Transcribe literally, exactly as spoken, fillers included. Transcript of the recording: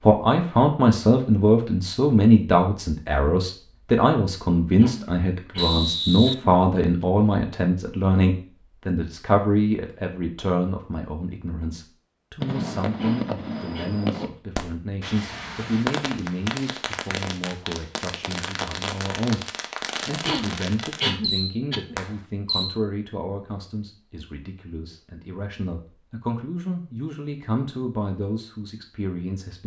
for I found myself involved in so many doubts and errors that I was convinced I had advanced no farther in all my attempts at learning than the discovery at every turn of my own ignorance. To know something of the manners of different nations, that we may be enabled to form a more correct judgment regarding our own, and be prevented from thinking that everything contrary to our customs is ridiculous and irrational, a conclusion usually come to by those whose experience has